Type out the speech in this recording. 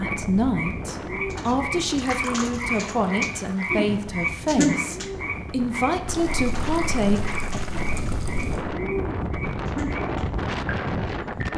At night, after she has removed her bonnet and bathed her face, invite her to partake